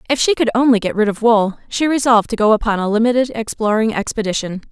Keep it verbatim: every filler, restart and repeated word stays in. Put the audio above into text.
If she could only get rid of Wool, she resolved to go upon a limited exploring expedition.